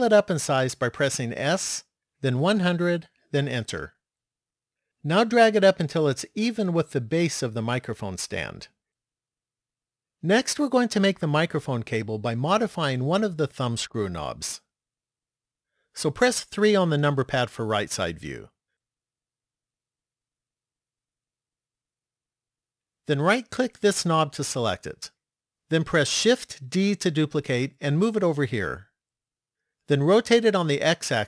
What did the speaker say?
it up in size by pressing S, then 100, then Enter. Now drag it up until it's even with the base of the microphone stand. Next, we're going to make the microphone cable by modifying one of the thumb screw knobs. So press 3 on the number pad for right side view. Then right-click this knob to select it. Then press Shift-D to duplicate and move it over here. Then rotate it on the X-axis